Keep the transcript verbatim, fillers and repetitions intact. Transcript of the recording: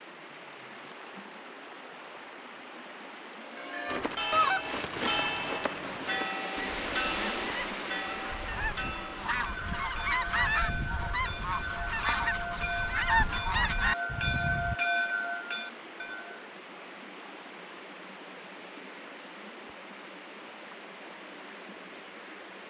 (no speech)